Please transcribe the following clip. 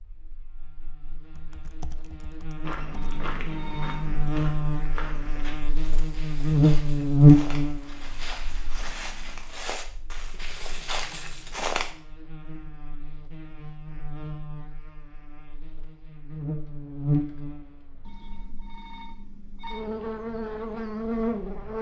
(no speech)